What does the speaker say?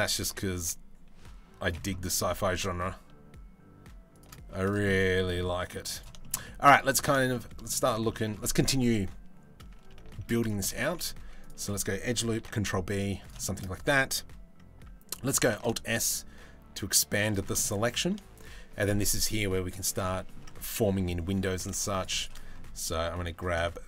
That's just because I dig the sci-fi genre. I really like it. Alright, let's start looking. Let's continue building this out. So let's go edge loop, Control B, something like that. Let's go Alt S to expand the selection. And then this is here where we can start forming in windows and such. So I'm going to grab